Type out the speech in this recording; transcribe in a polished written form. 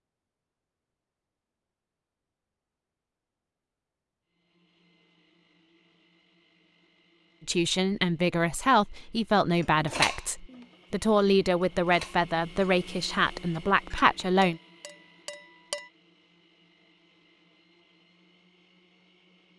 And vigorous health, he felt no bad effects. The tall leader with the red feather, the rakish hat, and the black patch alone